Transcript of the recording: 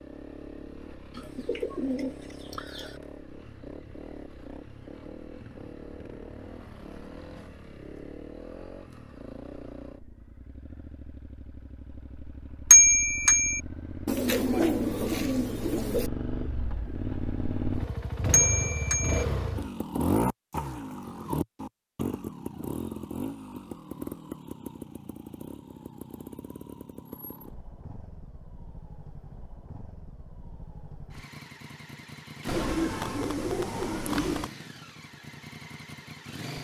(no speech)